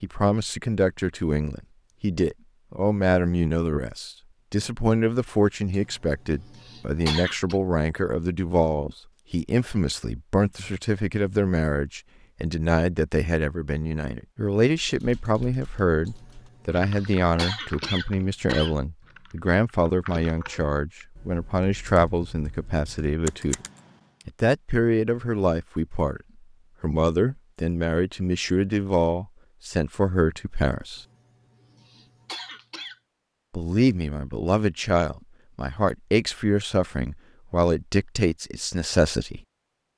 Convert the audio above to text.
He promised to conduct her to England. He did. Oh, madam, you know the rest. Disappointed of the fortune he expected by the inexorable rancor of the Duvals, he infamously burnt the certificate of their marriage and denied that they had ever been united. Your ladyship may probably have heard that I had the honor to accompany Mr. Evelyn, the grandfather of my young charge, when upon his travels in the capacity of a tutor. At that period of her life we parted. Her mother, then married to Monsieur Duval, sent for her to Paris. Believe me, my beloved child, my heart aches for your suffering while it dictates its necessity.